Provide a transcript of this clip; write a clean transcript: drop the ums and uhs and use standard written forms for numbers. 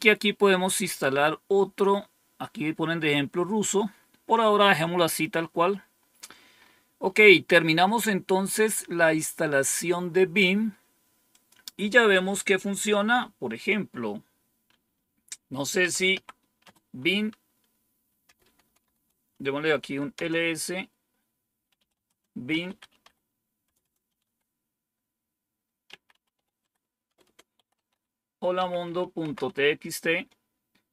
que aquí podemos instalar otro. Aquí ponen de ejemplo ruso. Por ahora dejémoslo así tal cual. Ok, terminamos entonces la instalación de Vim. Y ya vemos que funciona. Por ejemplo, no sé si Vim, démosle aquí un ls Vim holamundo.txt.